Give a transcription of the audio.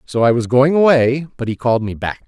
So I was going away, but he called me back.